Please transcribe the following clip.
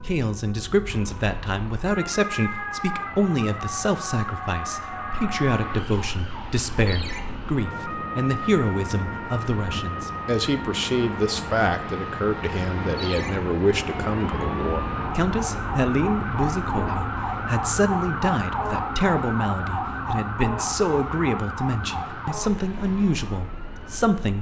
Tales and descriptions of that time, without exception, speak only of the self-sacrifice, patriotic devotion, despair, grief, and the heroism of the Russians. As he perceived this fact, it occurred to him that he had never wished to come to the war. Countess Helene Bezukhova had suddenly died of that terrible malady it had been so agreeable to mention. Something unusual, something